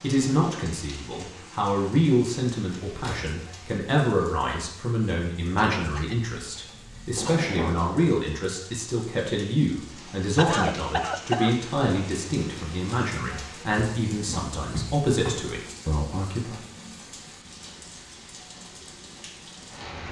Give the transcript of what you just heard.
It is not conceivable how a real sentiment or passion can ever arise from a known imaginary interest, especially when our real interest is still kept in view and is often acknowledged to be entirely distinct from the imaginary, and even sometimes opposite to it. Well occupied.